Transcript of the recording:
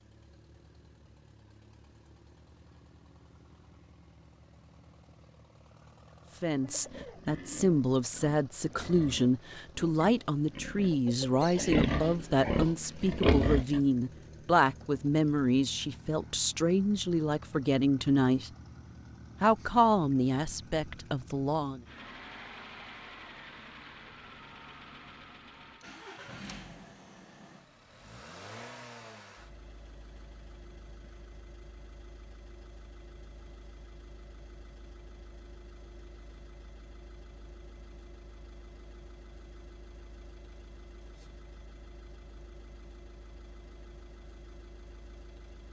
Fence, that symbol of sad seclusion, to light on the trees rising above that unspeakable ravine, black with memories she felt strangely like forgetting tonight. How calm the aspect of the lawn.